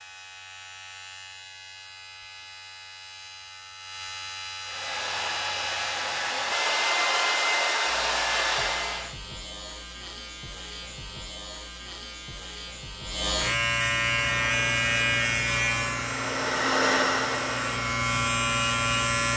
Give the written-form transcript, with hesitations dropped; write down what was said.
(no speech)